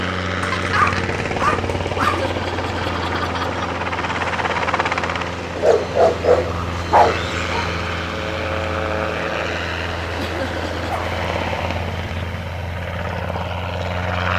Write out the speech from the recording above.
(no speech)